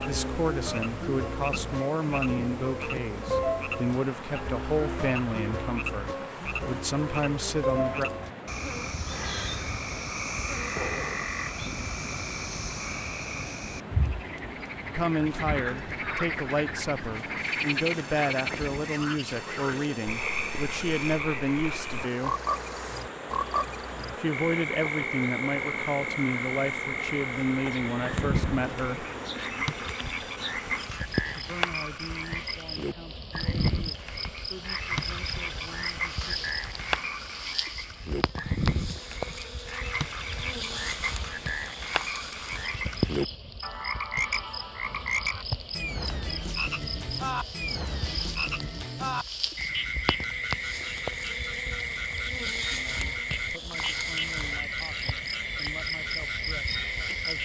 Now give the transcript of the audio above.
This courtesan, who had cost more money in bouquets than would have kept a whole family in comfort, would sometimes sit on the ground come in tired, take a light supper, and go to bed after a little music or reading, which she had never been used to do. She avoided everything that might recall to me the life which she had been leading when I first met her. Bernard being useful on account of the old youth, prudence was one of those wonderful put my diploma in my pocket and let myself drift, as